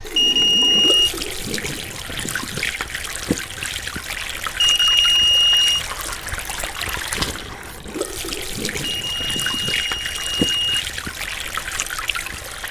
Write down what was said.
(no speech)